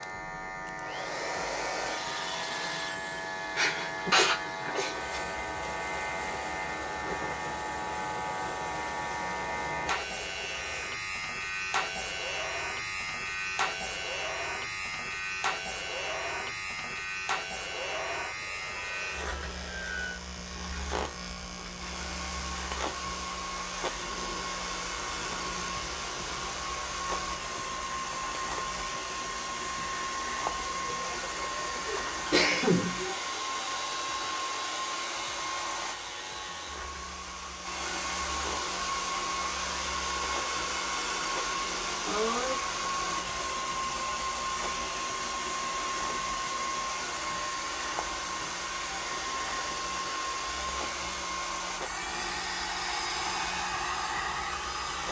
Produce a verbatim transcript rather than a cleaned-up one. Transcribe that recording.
(no speech)